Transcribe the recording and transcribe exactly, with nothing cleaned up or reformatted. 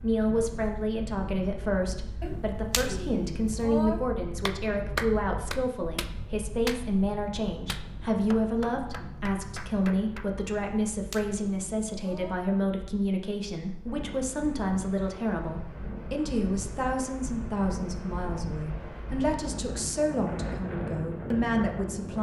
Neil was friendly and talkative at first, but at the first hint concerning the Gordons, which Eric threw out skillfully, his face and manner changed. "Have you ever loved?" asked Kilmeny, with the directness of phrasing necessitated by her mode of communication, which was sometimes a little terrible. "India was thousands and thousands of miles away, and letters took so long to come and go. The man that would supply